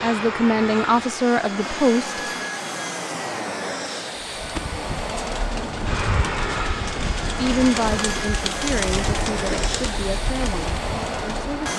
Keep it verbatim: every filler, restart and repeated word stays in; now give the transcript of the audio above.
as the commanding officer of the post, even by his interfering to see that it should be a fair one. Our service